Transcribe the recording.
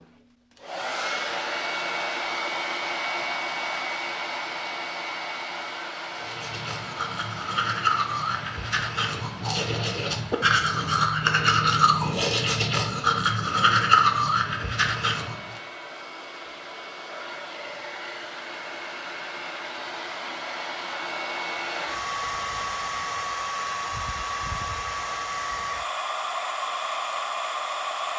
(no speech)